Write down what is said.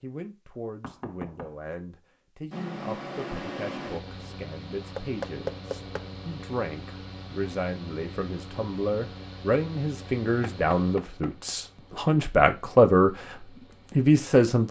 He went towards the window, and, taking up the petty cash book, scanned its pages. He drank resignedly from his tumbler, running his fingers down the flutes. Hunchback, clever. If he says something